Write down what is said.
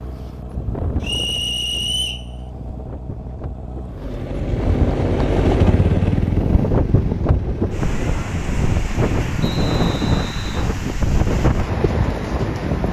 (no speech)